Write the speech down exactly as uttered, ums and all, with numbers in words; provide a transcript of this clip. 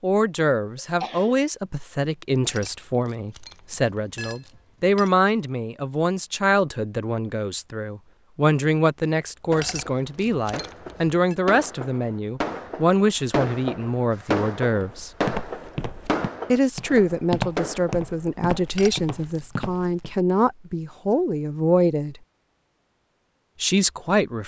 "Hors d'oeuvres have always a pathetic interest for me," said Reginald. "They remind me of one's childhood that one goes through, wondering what the next course is going to be like, and during the rest of the menu one wishes one had eaten more of the hors d'oeuvres." It is true that mental disturbances and agitations of this kind cannot be wholly avoided. "She's quite refreshed.